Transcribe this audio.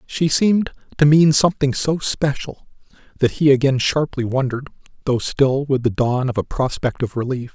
She seemed to mean something so special that he again sharply wondered, though still with the dawn of a prospect of relief.